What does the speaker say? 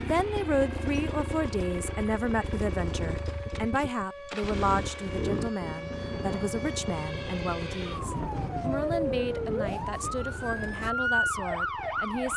Then they rode 3 or 4 days and never met with adventure, and by hap they were lodged with a gentle man, that was a rich man and well at ease. Merlin bade a knight that stood afore him handle that sword, and he